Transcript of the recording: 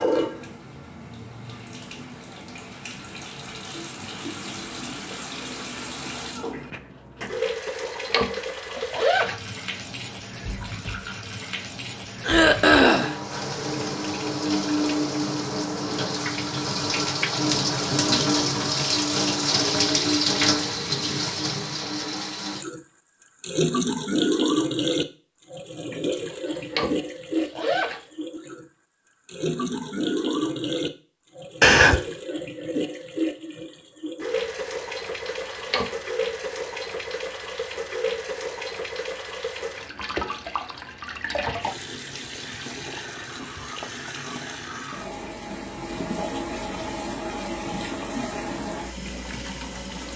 (no speech)